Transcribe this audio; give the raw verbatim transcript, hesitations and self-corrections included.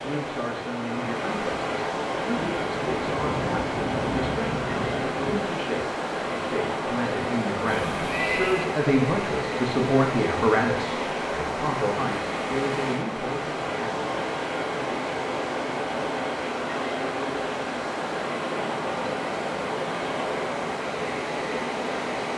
As a buttress to support the apparatus. Proper height is a